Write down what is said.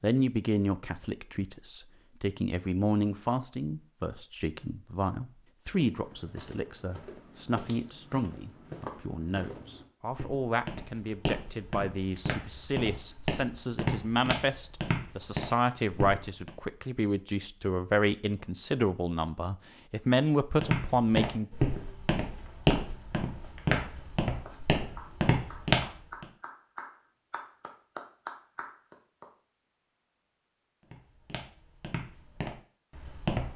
Then you begin your Catholic treatise, taking every morning fasting, first shaking the vial, 3 drops of this elixir, snuffing it strongly up your nose. After all that can be objected by these supercilious censors, it is manifest the society of writers would quickly be reduced to a very inconsiderable number if men were put upon making...